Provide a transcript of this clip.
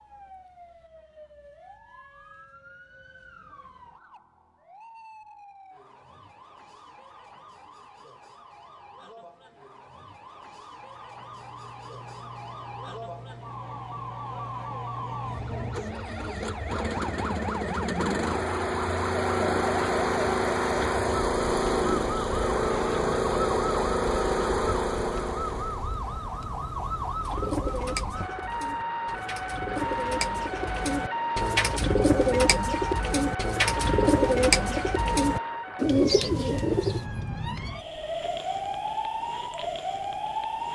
(no speech)